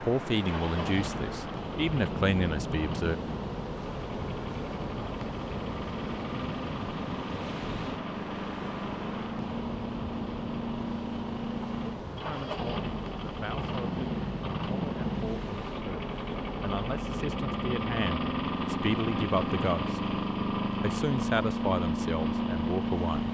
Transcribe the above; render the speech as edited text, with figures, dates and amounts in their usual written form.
Poor feeding will induce this, even if cleanliness be observed. Moments warning. Mouths are open, normal and poor food, and unless assistance be at hand, speedily give up the ghost. They soon satisfy themselves and walk away.